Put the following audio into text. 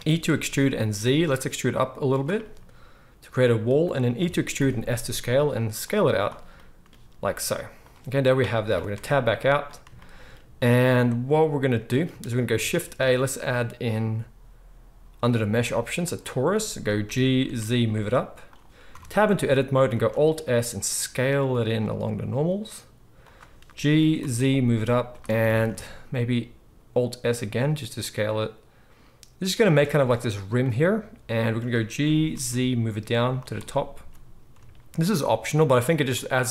E to extrude and Z, let's extrude up a little bit to create a wall, and then E to extrude and S to scale, and scale it out like so. Okay, there we have that. We're gonna tab back out. And what we're gonna do is we're gonna go Shift A, let's add in under the mesh options, a torus, go G, Z, move it up. Tab into edit mode and go Alt S and scale it in along the normals. G, Z, move it up, and maybe Alt S again just to scale it. This is gonna make kind of like this rim here, and we're gonna go G, Z, move it down to the top. This is optional, but I think it just adds